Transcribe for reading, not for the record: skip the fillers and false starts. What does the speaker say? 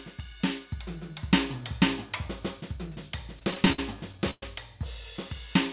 (no speech)